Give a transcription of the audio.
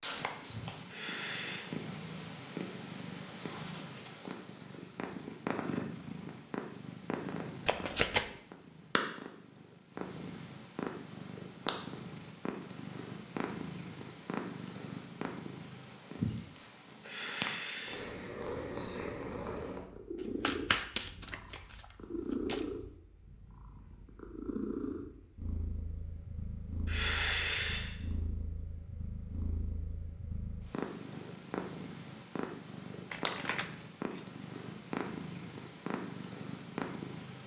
(no speech)